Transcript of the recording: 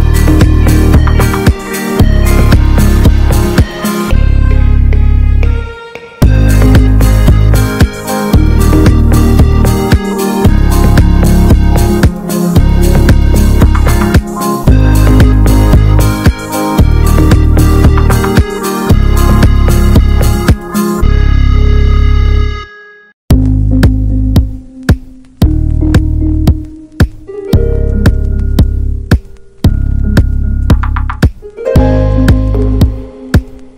(no speech)